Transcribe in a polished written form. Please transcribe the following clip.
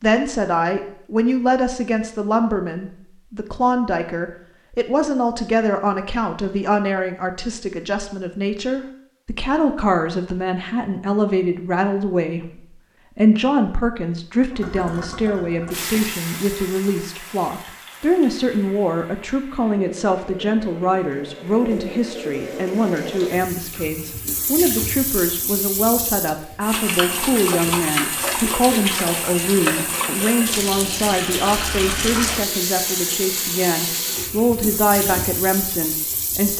Then, said I, when you led us against the lumberman, the Klondiker, it wasn't altogether on account of the unerring artistic adjustment of nature? The cattle cars of the Manhattan Elevated rattled away, and John Perkins drifted down the stairway of the station with the released flock. During a certain war, a troop calling itself the Gentle Riders rode into history and 1 or 2 ambuscades. One of the troopers was a well-set-up, affable, cool young man who called himself O'Roon, ranged alongside the Oxway 30 seconds after the chase began, rolled his eye back at Remsen, and